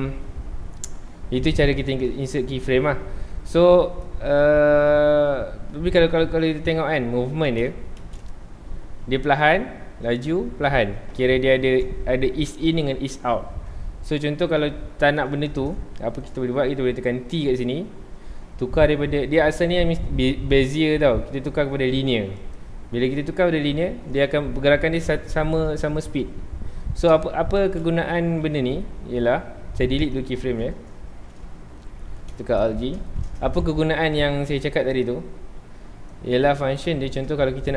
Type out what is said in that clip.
Itu cara kita insert keyframe lah. So tapi kalau kita tengok kan movement dia perlahan, laju, perlahan. Kira dia ada ease in dengan ease out. So contoh kalau tak nak benda tu, apa kita boleh buat? Kita boleh tekan T kat sini, tukar daripada, dia asal ni bezier tau, kita tukar kepada linear. Bila kita tukar kepada linear, dia akan pergerakan dia sama speed. So apa kegunaan benda ni ialah, saya delete dulu keyframe dia, tukar Alt G. Apa kegunaan yang saya cakap tadi tu ialah function dia, contoh kalau kita nak